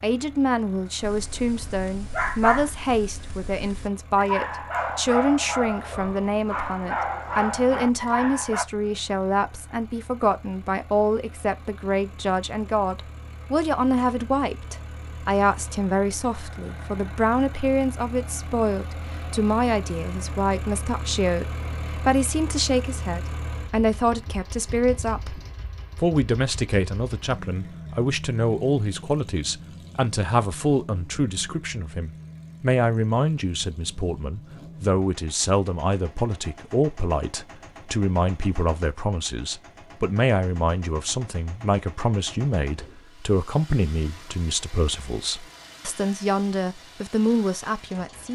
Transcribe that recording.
Aged man will show his tombstone. Mothers haste with their infants by it. Children shrink from the name upon it, until in time his history shall lapse and be forgotten by all except the great Judge and God. Will your honor have it wiped? I asked him very softly, for the brown appearance of it spoiled, to my idea, his white mustachio. But he seemed to shake his head, and I thought it kept his spirits up. Before we domesticate another chaplain, I wish to know all his qualities, and to have a full and true description of him. May I remind you, said Miss Portman, though it is seldom either politic or polite to remind people of their promises, but may I remind you of something like a promise you made to accompany me to Mr. Percival's. Distance yonder, if the moon was up, you might see